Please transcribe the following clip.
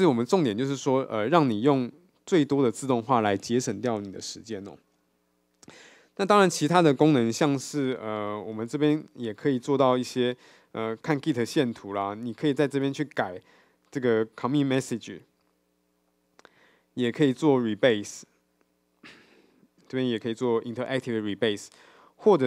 我们重点就是说，让你用最多的自动化来节省掉你的时间哦。那当然，其他的功能像是我们这边也可以做到一些看 Git 线图啦，你可以在这边去改这个 commit message， 也可以做 rebase， 这边也可以做 interactive rebase， 或者